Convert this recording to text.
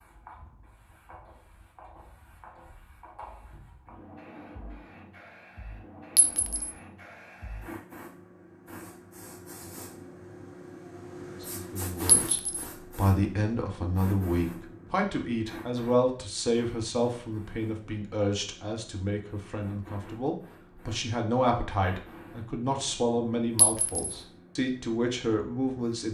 By the end of another week, tried to eat as well to save herself from the pain of being urged as to make her friend uncomfortable, but she had no appetite and could not swallow many mouthfuls, to which her movements